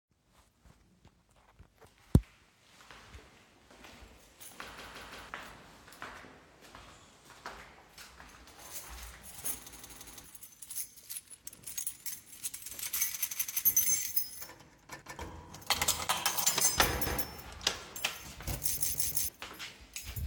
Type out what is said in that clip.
(no speech)